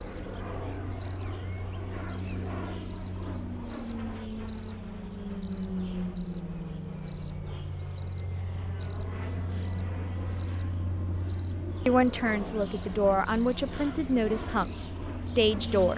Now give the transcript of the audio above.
Everyone turned to look at the door on which a printed notice hung. Stage door.